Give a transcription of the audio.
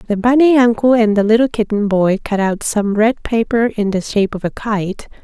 The bunny uncle and the little kitten boy cut out some red paper in the shape of a kite,